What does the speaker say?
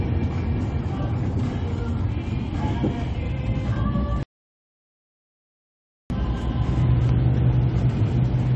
(no speech)